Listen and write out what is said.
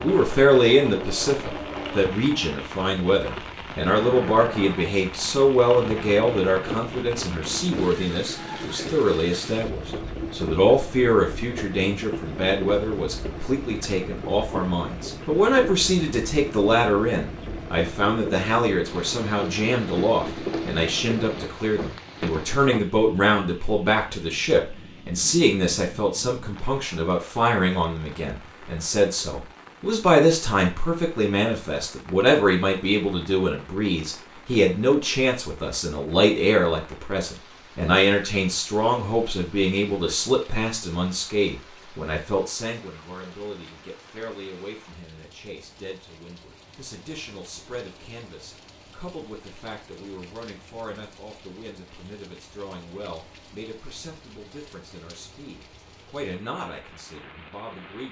We were fairly in the Pacific, that region of fine weather, and our little barkie had behaved so well in the gale that our confidence in her seaworthiness was thoroughly established, so that all fear of future danger from bad weather was completely taken off our minds. But when I proceeded to take the ladder in, I found that the halyards were somehow jammed aloft, and I shinned up to clear them. They were turning the boat round to pull back to the ship, and seeing this I felt some compunction about firing on them again, and said so. It was by this time perfectly manifest that whatever he might be able to do in a breeze, he had no chance with us in a light air like the present, and I entertained strong hopes of being able to slip past him unscathed, when I felt sanguine of our ability to get fairly away from him in a chase dead to windward. This additional spread of canvas, coupled with the fact that we were running far enough off the wind to permit of its drawing well, made a perceptible difference in our speed. Quite a knot, I considered, and Bob agreed